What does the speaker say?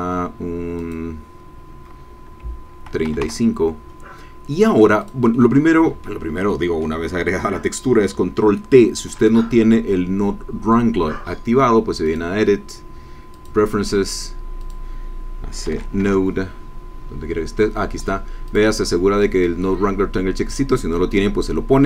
un 35. Y ahora, bueno, lo primero digo, una vez agregada la textura, es control T. Si usted no tiene el Node Wrangler activado, pues se viene a Edit, Preferences, hace Node, donde quiera que esté, aquí está. Vea, se asegura de que el Node Wrangler tenga el chequecito. Si no lo tienen, pues se lo pone.